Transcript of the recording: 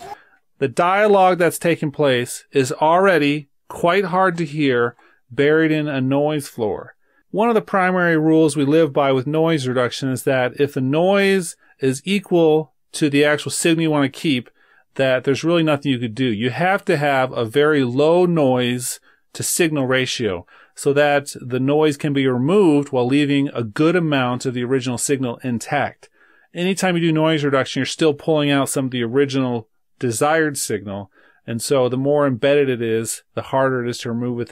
The dialogue that's taking place is already quite hard to hear, buried in a noise floor. One of the primary rules we live by with noise reduction is that if the noise is equal to the actual signal you want to keep, that there's really nothing you could do. You have to have a very low noise to signal ratio so that the noise can be removed while leaving a good amount of the original signal intact. Anytime you do noise reduction, you're still pulling out some of the original desired signal, and so the more embedded it is, the harder it is to remove it.